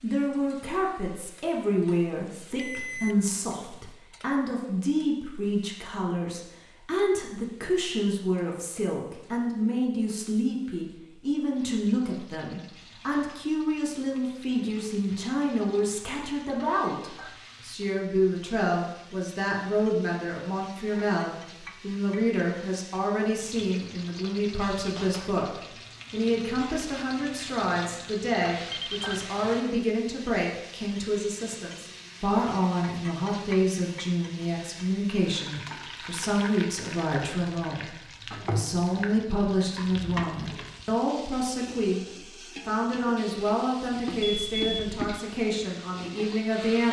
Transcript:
There were carpets everywhere, thick and soft, and of deep, rich colors, and the cushions were of silk and made you sleepy even to look at them, and curious little figures in china were scattered about. Sieur Boulatruelle was that road mender of Montfermeil whom the reader has already seen in the gloomy parts of this book. When he had compassed 100 strides, the day, which was already beginning to break, came to his assistance. Far on in the hot days of June, the excommunication for some weeks arrived from Rome. It was solemnly published in the Duomo. Noel Prosequi, founded on his well-authenticated state of intoxication on the evening of the